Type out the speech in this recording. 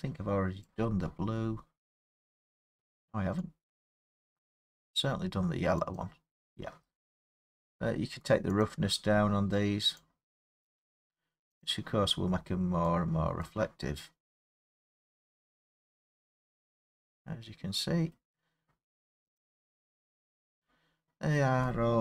think I've already done the blue. No, I haven't. Certainly done the yellow one. Yeah. You can take the roughness down on these, which of course will make them more and more reflective. As you can see, they are all